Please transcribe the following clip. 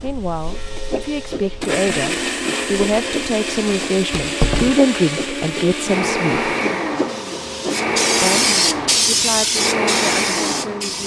Meanwhile, if you expect to aid us, you will have to take some refreshment, food and drink, and get some sleep. And replied the soldier under